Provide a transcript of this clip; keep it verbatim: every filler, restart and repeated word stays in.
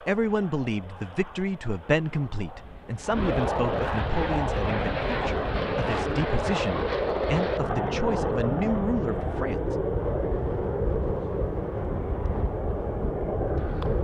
Everyone believed the victory to have been complete, and some even spoke of Napoleon's having been captured, of his deposition, and of the choice of a new ruler for France.